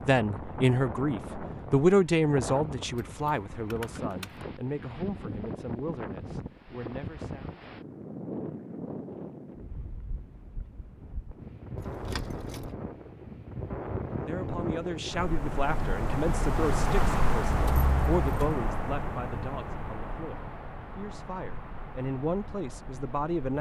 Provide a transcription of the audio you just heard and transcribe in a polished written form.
Then, in her grief, the widow dame resolved that she would fly with her little son and make a home for him in some wilderness where never sound. Thereupon the others shouted with laughter and commenced to throw sticks at Percival, or the bones left by the dogs upon the floor. Fierce fire, and in one place was the body of a